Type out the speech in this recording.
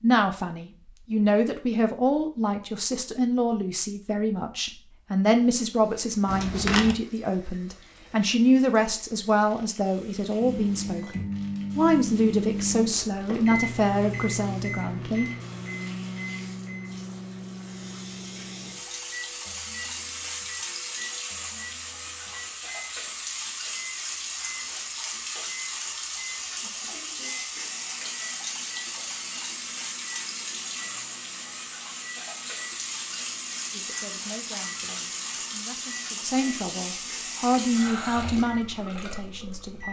Now, Fanny, you know that we have all liked your sister in law Lucy very much." And then Mrs. Roberts's mind was immediately opened, and she knew the rest as well as though it had all been spoken. Why was Ludovic so slow in that affair of Griselda Grantly? There was no ground for them. In reference to the same trouble, hardly knew how to manage her invitations to the party.